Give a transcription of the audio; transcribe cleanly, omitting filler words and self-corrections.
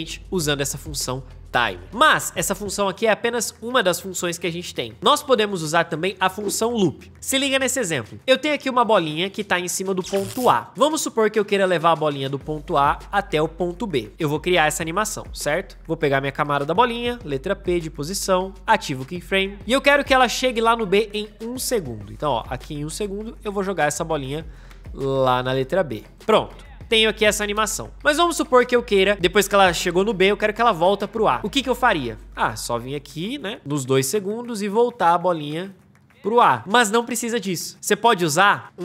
usando essa função time. Mas essa função aqui é apenas uma das funções que a gente tem. Nós podemos usar também a função loop. Se liga nesse exemplo. Eu tenho aqui uma bolinha que está em cima do ponto A. Vamos supor que eu queira levar a bolinha do ponto A até o ponto B. Eu vou criar essa animação, certo? Vou pegar minha camada da bolinha, letra P de posição, ativo o keyframe e eu quero que ela chegue lá no B em 1 segundo. Então, ó, aqui em 1 segundo eu vou jogar essa bolinha lá na letra B. Pronto. Tenho aqui essa animação. Mas vamos supor que eu queira, depois que ela chegou no B, eu quero que ela volta pro A. O que eu faria? Ah, só vir aqui, né, nos 2 segundos e voltar a bolinha pro A. Mas não precisa disso. Você pode usar